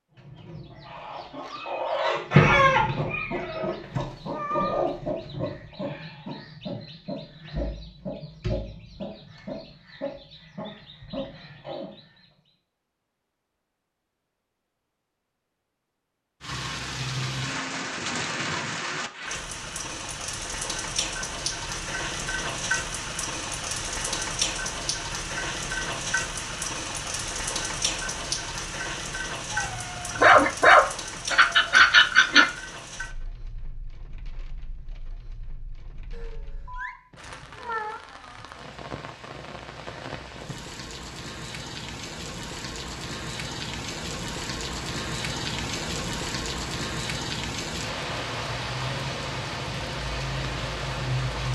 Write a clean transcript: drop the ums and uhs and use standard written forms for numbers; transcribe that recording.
(no speech)